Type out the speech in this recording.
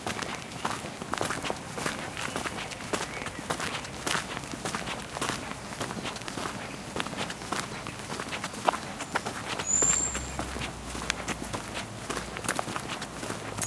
(no speech)